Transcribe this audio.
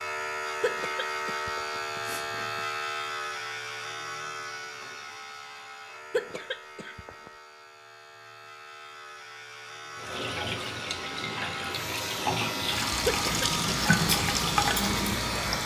(no speech)